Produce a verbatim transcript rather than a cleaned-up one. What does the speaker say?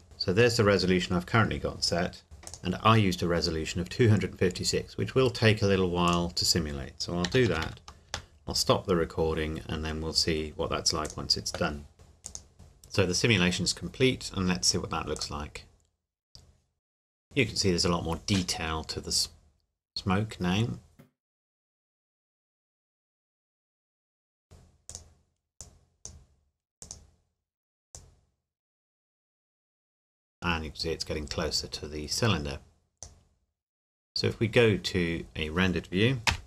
So there's the resolution I've currently got set, and I used a resolution of two hundred fifty-six, which will take a little while to simulate. So I'll do that. I'll stop the recording and then we'll see what that's like once it's done. So the simulation's complete, and let's see what that looks like. You can see there's a lot more detail to the smoke now. And you can see it's getting closer to the cylinder. So if we go to a rendered view,